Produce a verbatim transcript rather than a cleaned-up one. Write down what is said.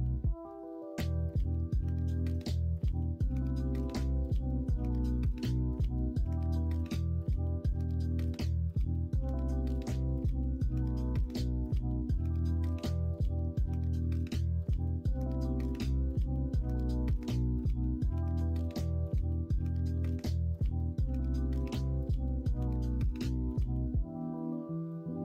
(no speech)